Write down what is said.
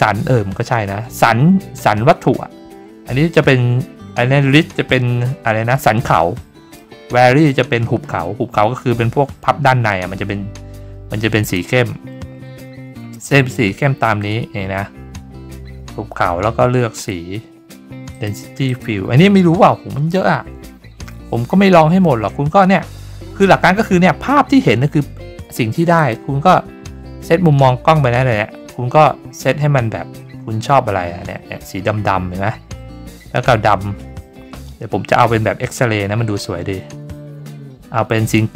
สันมันก็ใช่นะสันวัตถุอันนี้จะเป็นอันนี้ลิสจะเป็นอะไรนะสันเขาแวรี่จะเป็นหุบเขาก็คือเป็นพวกพับด้านในมันจะเป็นสีเข้มสีเข้มตามนี้เองนะหุบเขาแล้วก็เลือกสี density fill อันนี้ไม่รู้ว่ามันเยอะผมก็ไม่ลองให้หมดหรอกคุณก็เนี่ยคือหลักการก็คือเนี่ยภาพที่เห็นก็คือสิ่งที่ได้คุณก็เซตมุมมองกล้องไปนั่นแหละคุณก็เซตให้มันแบบคุณชอบอะไรเนี่ยสีดำเห็นไหมแล้วก็ดำเดี๋ยวผมจะเอาเป็นแบบเอ็กซเรย์นะมันดูสวยดีเอาเป็นซิง